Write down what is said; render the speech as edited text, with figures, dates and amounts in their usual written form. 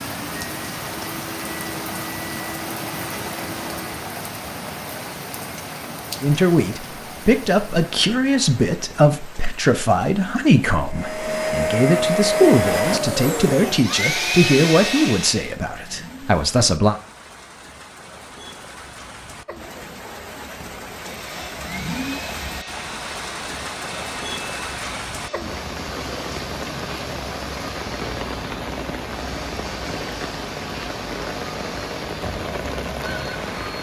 Winter wheat picked up a curious bit of petrified honeycomb and gave it to the schoolboys to take to their teacher to hear what he would say about it. I was thus obliged.